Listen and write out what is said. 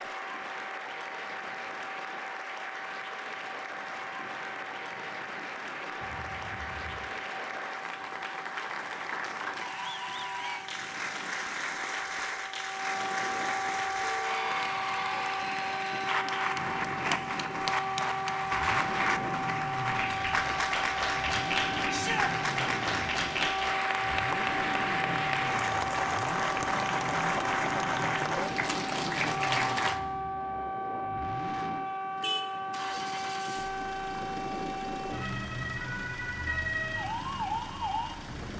(no speech)